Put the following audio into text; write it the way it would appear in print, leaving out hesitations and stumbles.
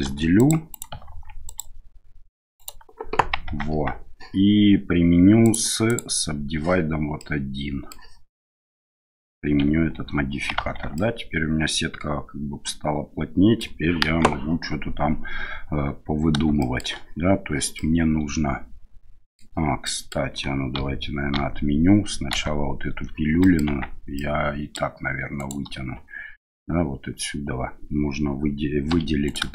разделю. Вот. И применю с subdivide вот 1. Применю этот модификатор. Да, теперь у меня сетка как бы стала плотнее. Теперь я могу что-то там повыдумывать. Да, то есть мне нужно... кстати, ну давайте, наверное, отменю. Сначала вот эту пилюлину я и так, наверное, вытяну. Да, вот отсюда нужно выделить